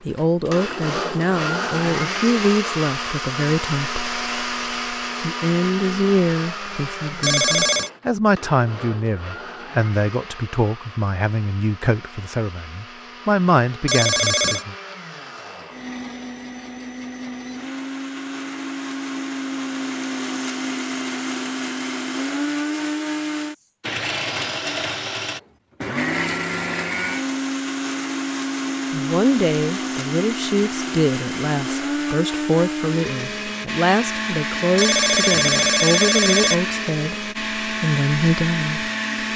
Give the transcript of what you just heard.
The old oak had now only a few leaves left at the very top. "The end is near," he said gravely. As my time drew nearer, and there got to be talk of my having a new coat for the ceremony, my mind began to misgiving. One day the little shoots did at last burst forth from the earth. At last they closed together over the little oak's head, and then he died.